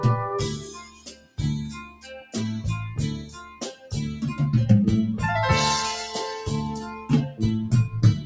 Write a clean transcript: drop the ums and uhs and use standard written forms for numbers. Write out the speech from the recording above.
(no speech)